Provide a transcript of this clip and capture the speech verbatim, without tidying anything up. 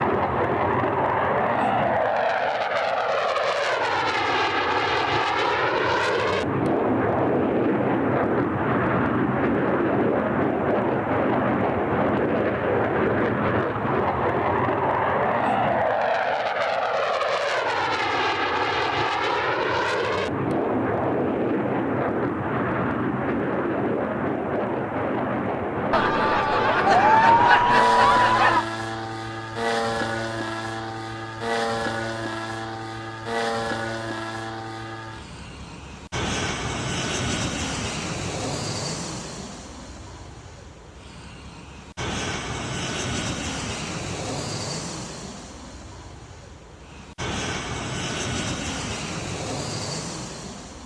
(no speech)